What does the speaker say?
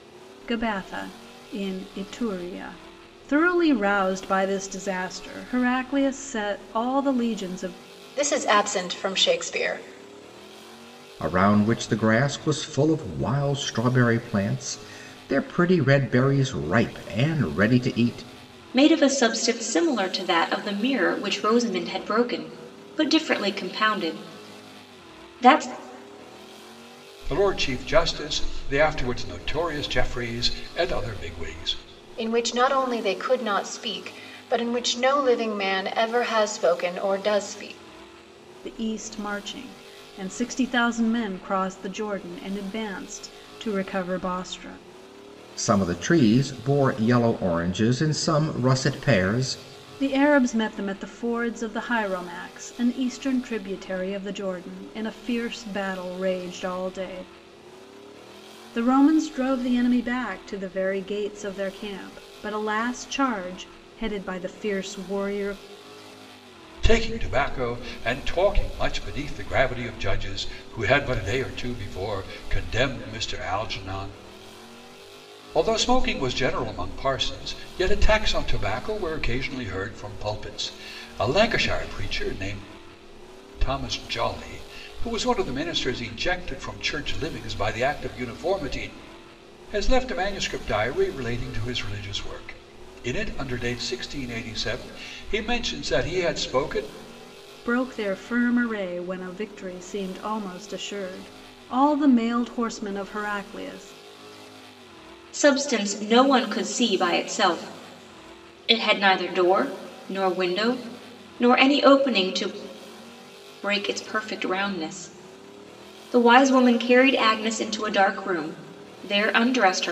Gabatha in Etruria. Thoroughly roused by this disaster, Heraclius set all the legions of... This is absent from Shakespeare. Around which the grass was full of wild strawberry plants, their pretty red berries ripe and ready to eat. Made of a substance similar to that of the mirror which Rosamund had broken, but differently compounded. That's... The Lord Chief Justice, the afterwards notorious Jeffreys, and other bigwigs. In which not only they could not speak, but in which no living man ever has spoken or does speak. The east marching, and 60,000 men crossed the Jordan and advanced to recover Bostra. Some of the trees bore yellow oranges and some russet pears. The Arabs met them at the fords of the Hieromax, an eastern tributary of the Jordan, and a fierce battle raged all day. The Romans drove the enemy back to the very gates of their camp, but a last charge, headed by the fierce warrior, taking tobacco and talking much beneath the gravity of judges who had but a day or two before condemned Mr. Algernon. Although smoking was general among parsons, yet attacks on tobacco were occasionally heard from pulpits. A Lancashire preacher named Thomas Jolly, who was one of the ministers ejected from church livings by the Act of Uniformity, has left a manuscript diary relating to his religious work. In it, under date 1687, he mentions that he had spoken, broke their firm array when a victory seemed almost assured. All the mailed horsemen of Heraclius, substance no one could see by itself. It had neither door, nor window, nor any opening to break its perfect roundness. The wise woman carried Agnes into a dark room, there undressed her